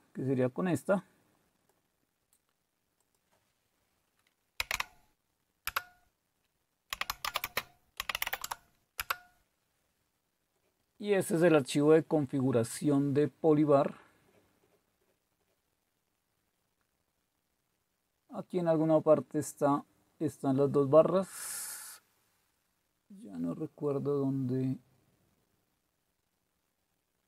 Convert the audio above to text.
que sería con esta. Y este es el archivo de configuración de Polybar. Aquí en alguna parte están las dos barras. Ya no recuerdo dónde.